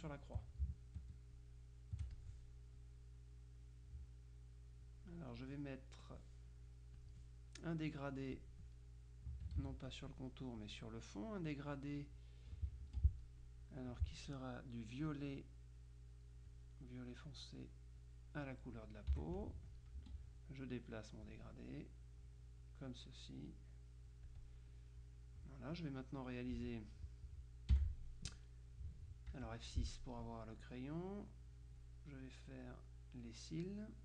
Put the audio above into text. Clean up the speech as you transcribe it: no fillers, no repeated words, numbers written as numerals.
sur la croix. Alors je vais mettre un dégradé, non pas sur le contour mais sur le fond, un dégradé alors qui sera du violet foncé à la couleur de la peau. Je déplace mon dégradé comme ceci. Voilà, je vais maintenant réaliser, alors F6 pour avoir le crayon, je vais faire les cils.